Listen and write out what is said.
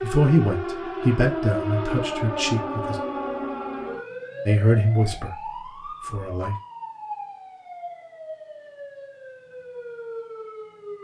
Before he went, he bent down and touched her cheek with his arm. They heard him whisper, "For a life."